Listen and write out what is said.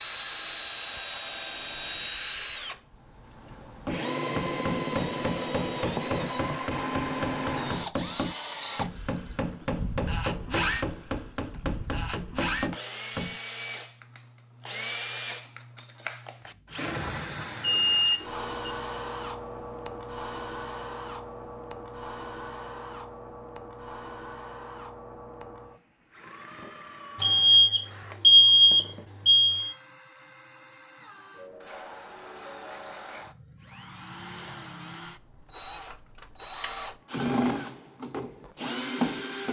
(no speech)